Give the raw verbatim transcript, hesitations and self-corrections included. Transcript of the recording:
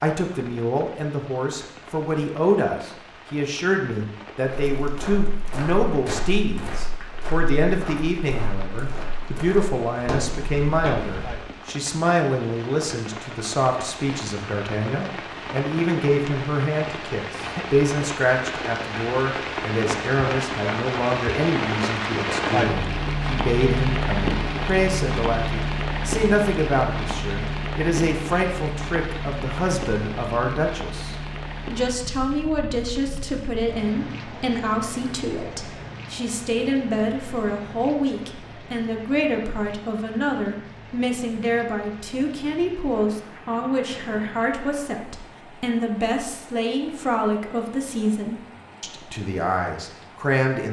I took the mule and the horse for what he owed us. He assured me that they were two noble steeds. Toward the end of the evening, however, the beautiful lioness became milder. She smilingly listened to the soft speeches of D'Artagnan, and even gave him her hand to kiss. Bazin scratched at the door, and as Aramis had no longer any reason to exclude him, he bade him come in. "Pray," said the lackey, "say nothing about it, monsieur. It is a frightful trick of the husband of our Duchess." "Just tell me what dishes to put it in, and I'll see to it. She stayed in bed for a whole week, and the greater part of another, missing thereby two candy pools on which her heart was set, and the best sleighing frolic of the season." To the eyes, crammed in